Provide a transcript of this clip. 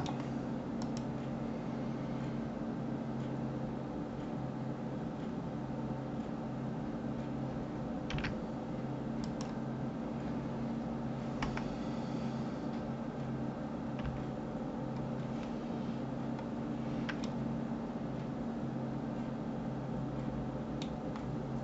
(no speech)